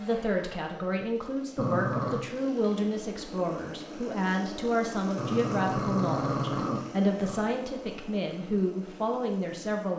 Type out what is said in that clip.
The third category includes the work of the true wilderness explorers who add to our sum of geographical knowledge, and of the scientific men who, following their several